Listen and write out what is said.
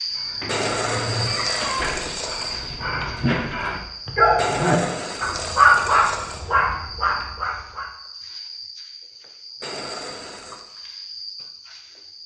(no speech)